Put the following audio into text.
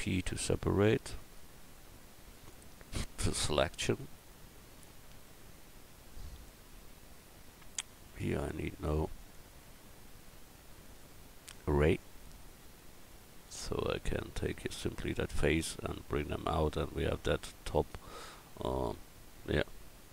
P to separate the selection. Here I need no array, so I can take simply that face and bring them out, and we have that top